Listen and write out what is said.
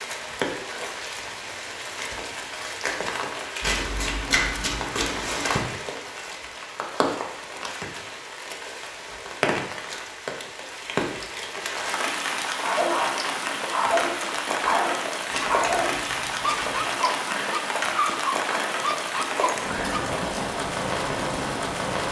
(no speech)